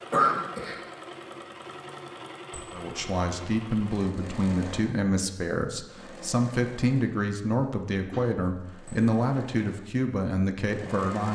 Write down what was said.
which lies deep in blue between the two hemispheres, some 15 degrees north of the equator, in the latitude of Cuba and the Cape Verde Islands.